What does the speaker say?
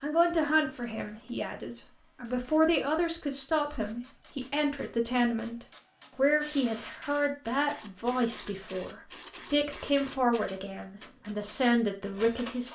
I'm going to hunt for him, he added, and before the others could stop him, he entered the tenement. Where he had heard that voice before, Dick came forward again and ascended the rickety